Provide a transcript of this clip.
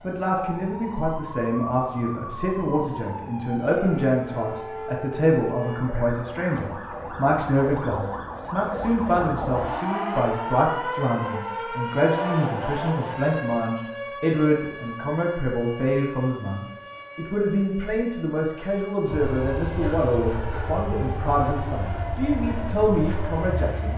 But life can never be quite the same after you've upset a water jug into an open jam tart at the table of a comparative stranger. Mike's nervous guy. Mike soon finds himself soothed by his bright surroundings, and gradually his impressions of Blancmange, Edward, and Comrade Prebble faded from his mind. It would have been plain to the most casual observer that Mr. Waddle was fond and proud of his son. "Do you mean to tell me, Comrade Jackson,"